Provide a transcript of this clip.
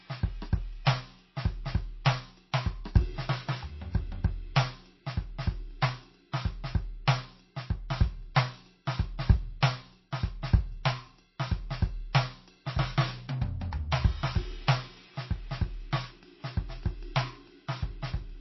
(no speech)